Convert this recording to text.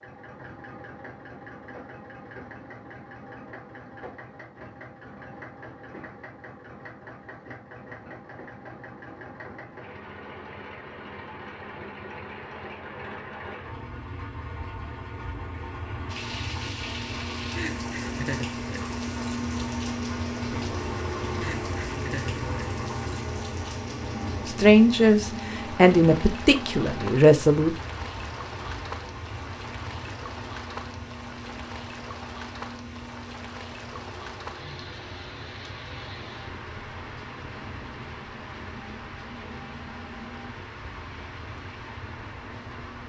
Strangers, and in a particularly resolute